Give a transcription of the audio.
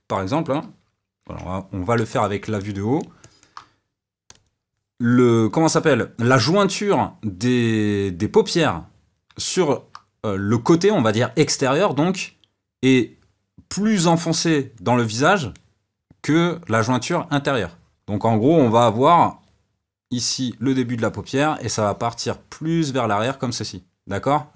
par exemple, hein, voilà, on va le faire avec la vue de haut. Comment ça s'appelle? La jointure des paupières sur le côté, on va dire extérieur, donc, est plus enfoncée dans le visage que la jointure intérieure. Donc en gros, on va avoir ici le début de la paupière et ça va partir plus vers l'arrière comme ceci. D'accord?